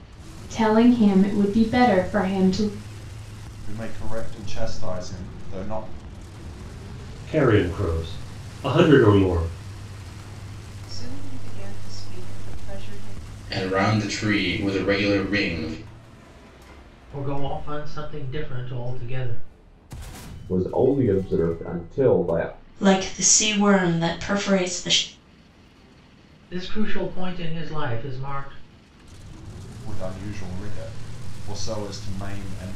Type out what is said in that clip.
telling him it would be better for him to... We may correct and chastise him, though not... Carrion crows. 100 or more. Soon he began to speak of the pleasure and around the tree with a regular ring. Or go off on something different altogether. Was only observed until by... Like the sea worm that perforates the This crucial point in his life is marked with unusual rigor, or so as to maim and